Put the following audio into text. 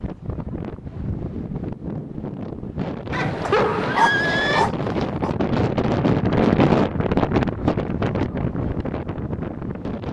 (no speech)